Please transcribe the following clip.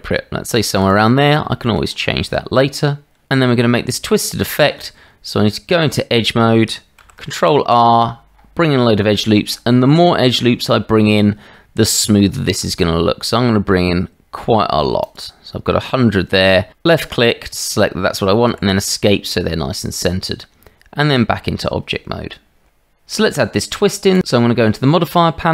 appropriate. Let's say somewhere around there. I can always change that later. And then we're going to make this twisted effect. So I need to go into edge mode, Control R, bring in a load of edge loops. And the more edge loops I bring in, the smoother this is going to look. So I'm going to bring in quite a lot. So I've got 100 there. Left click to select that that's what I want, and then escape so they're nice and centered. And then back into object mode. So let's add this twist in. So I'm going to go into the modifier panel.